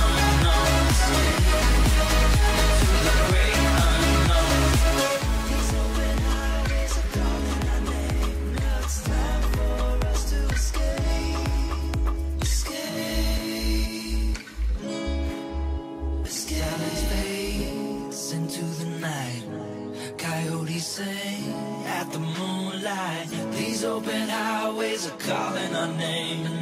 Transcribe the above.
At the moonlight, these open highways are calling our name.